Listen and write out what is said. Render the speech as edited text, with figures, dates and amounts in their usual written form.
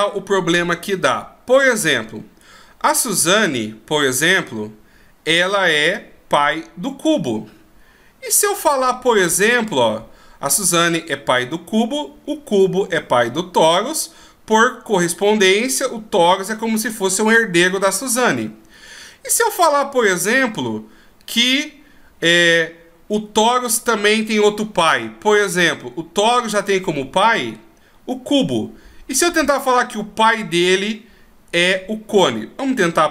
o problema que dá. Por exemplo, a Suzane, por exemplo, ela é pai do cubo. E se eu falar, por exemplo, ó, a Suzane é pai do cubo, o cubo é pai do toros, por correspondência, o toros é como se fosse um herdeiro da Suzane. E se eu falar, por exemplo, que o toros também tem outro pai? Por exemplo, o toros já tem como pai o cubo. E se eu tentar falar que o pai dele é o cone? Vamos tentar